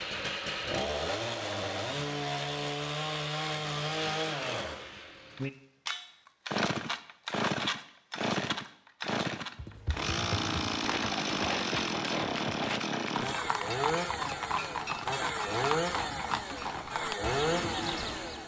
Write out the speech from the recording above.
(no speech)